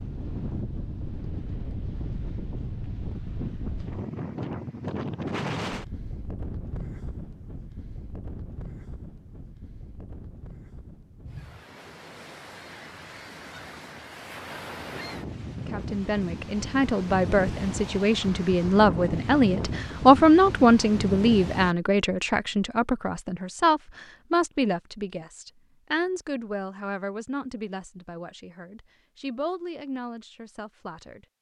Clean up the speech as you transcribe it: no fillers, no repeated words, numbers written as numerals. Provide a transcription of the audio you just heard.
Captain Benwick, entitled by birth and situation to be in love with an Elliot, or from not wanting to believe Anne a greater attraction to Uppercross than herself, must be left to be guessed. Anne's goodwill, however, was not to be lessened by what she heard. She boldly acknowledged herself flattered.